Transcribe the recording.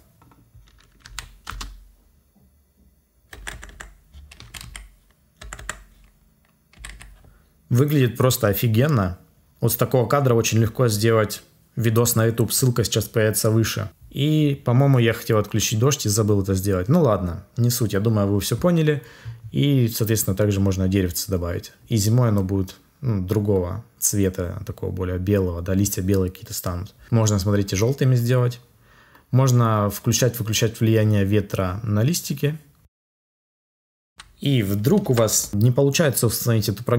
Выглядит просто офигенно. Вот с такого кадра очень легко сделать видос на YouTube. Ссылка сейчас появится выше. И, по-моему, я хотел отключить дождь и забыл это сделать. Ну ладно, не суть. Я думаю, вы все поняли. И, соответственно, также можно деревце добавить. И зимой оно будет другого цвета, такого более белого. Да, листья белые какие-то станут. Можно, смотрите, желтыми сделать. Можно включать-выключать влияние ветра на листики. И вдруг у вас не получается установить эту программу,